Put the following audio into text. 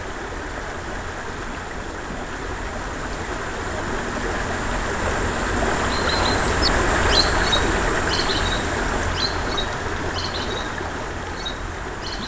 (no speech)